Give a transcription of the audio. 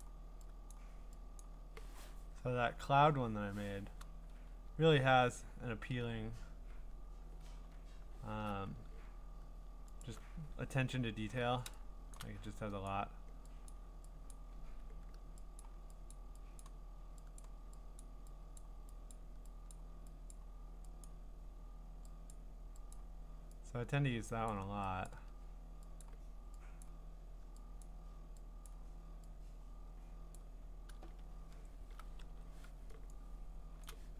So that cloud one that I made really has an appealing just attention to detail. Like it just has a lot. So I tend to use that one a lot.